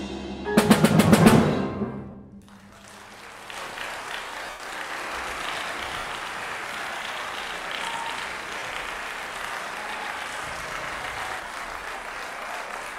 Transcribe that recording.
(no speech)